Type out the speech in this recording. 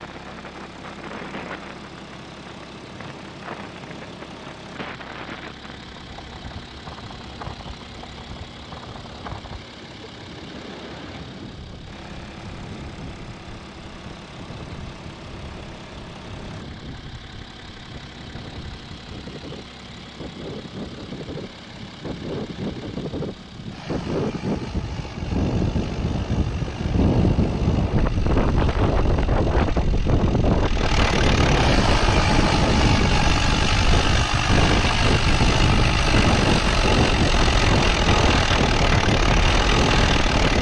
(no speech)